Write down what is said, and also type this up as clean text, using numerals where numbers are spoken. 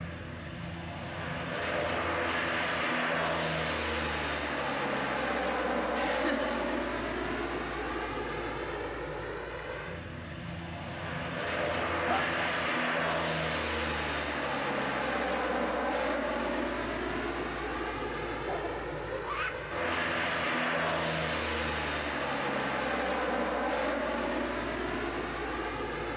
(no speech)